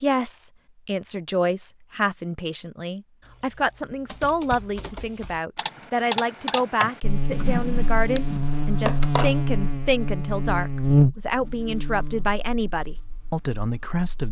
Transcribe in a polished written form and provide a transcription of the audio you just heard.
"Yes," answered Joyce, half impatiently. "I've got something so lovely to think about that I'd like to go back and sit down in the garden and just think and think until dark, without being interrupted by anybody." Halted on the crest of